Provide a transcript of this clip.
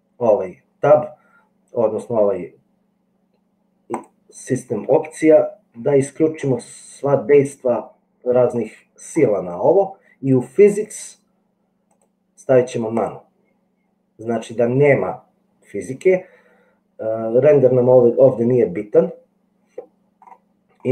tab, odnosno sistem opcija, da isključimo sva dejstva raznih sila na ovo i u physics stavit ćemo none. Znači da nema fizike, render nam ovdje nije bitan